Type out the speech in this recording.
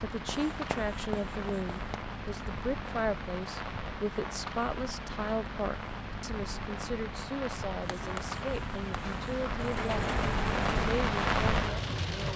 But the chief attraction of the room was the brick fireplace with its spotless tiled hearth. Maximus considered suicide as an escape from the futility of life, and made an attempt to avoid it.